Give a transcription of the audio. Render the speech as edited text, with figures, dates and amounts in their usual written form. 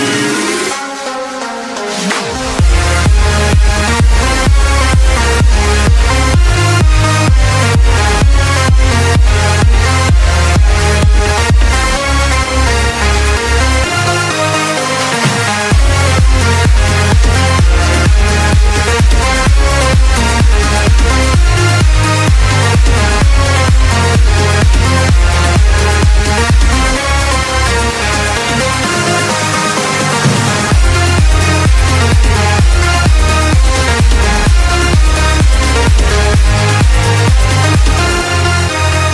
(no speech)